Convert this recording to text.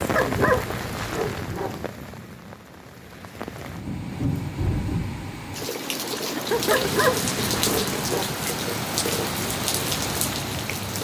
(no speech)